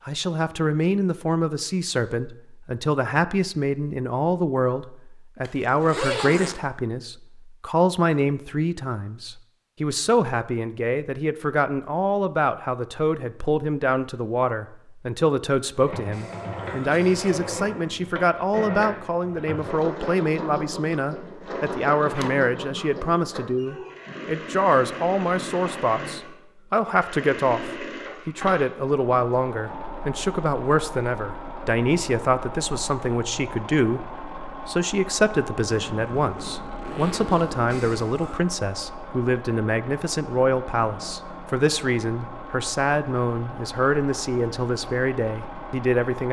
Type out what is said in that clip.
I shall have to remain in the form of a sea serpent until the happiest maiden in all the world, at the hour of her greatest happiness, calls my name 3 times. He was so happy and gay that he had forgotten all about how the toad had pulled him down to the water, until the toad spoke to him. In Dionysia's excitement, she forgot all about calling the name of her old playmate, Labismena, at the hour of her marriage, as she had promised to do. It jars all my sore spots. I'll have to get off. He tried it a little while longer, and shook about worse than ever. Dionysia thought that this was something which she could do, so she accepted the position at once. Once upon a time there was a little princess who lived in a magnificent royal palace. For this reason, her sad moan is heard in the sea until this very day. He did everything